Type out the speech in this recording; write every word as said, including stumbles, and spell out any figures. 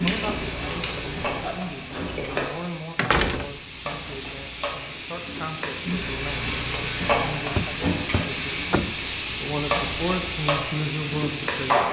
More about the science of understanding is becoming more and more exponentially advanced in the stark contrast between man and the intelligence of the creatures. But one of the poorest and most miserable of the creatures.